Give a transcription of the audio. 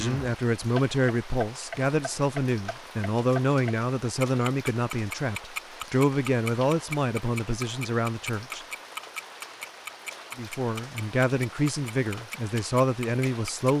after its momentary repulse, gathered itself anew, and although knowing now that the Southern army could not be entrapped, drove again with all its might upon the positions around the church. Before, and gathered increasing vigor as they saw that the enemy was slowly